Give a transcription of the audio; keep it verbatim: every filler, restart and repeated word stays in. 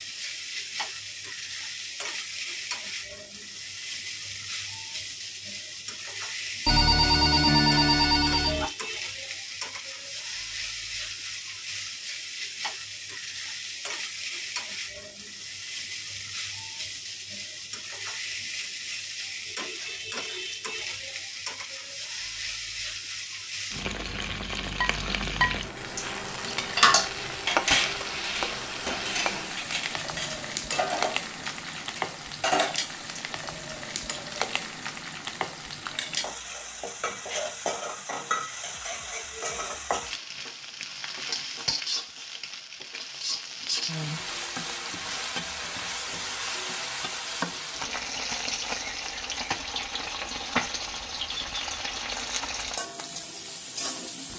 (no speech)